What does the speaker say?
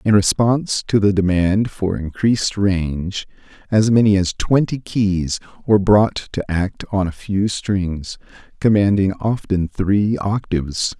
In response to the demand for increased range, as many as 20 keys were brought to act on a few strings, commanding often 3 octaves.